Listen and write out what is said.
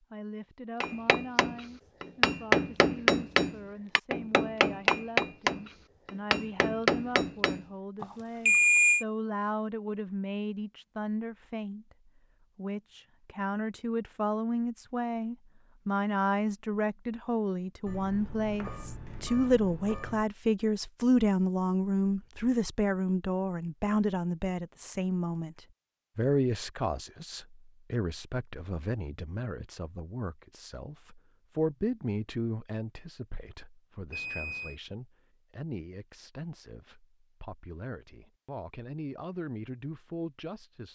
I lifted up mine eyes, and thought to see Lucifer in the same way I had left him, and I beheld him upward hold his leg, so loud it would have made each thunder faint, which, counter to it following its way, mine eyes directed wholly to one place. 2 little white-clad figures flew down the long room, through the spare-room door, and bounded on the bed at the same moment. Various causes, irrespective of any demerits of the work itself, forbid me to anticipate for this translation any extensive popularity. Nor can any other meter do full justice